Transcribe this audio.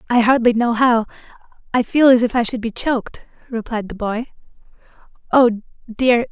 "I hardly know how. I feel as if I should be choked," replied the boy. "Oh, dear,